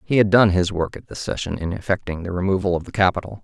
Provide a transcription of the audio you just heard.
He had done his work at this session in effecting the removal of the capital.